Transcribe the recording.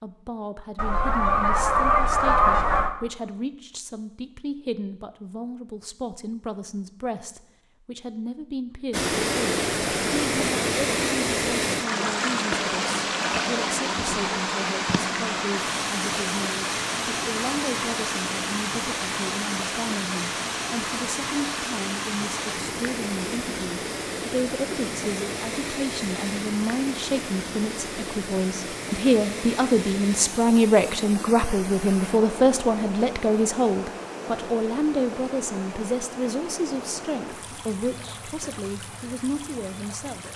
A barb had been hidden in this simple statement, which had reached some deeply hidden but vulnerable spot in Brotherson's breast, which had never been pierced before. He would accept the statement of it as quietly as it was made, but Orlando Brotherson had no difficulty in understanding him, and for the second time in this extraordinary interview, he gave evidences of agitation and of a mind shaken from its equipoise. And here the other demon sprang erect and grappled with him before the first one had let go his hold. But Orlando Brotherson possessed resources of strength, of which, possibly, he was not aware himself.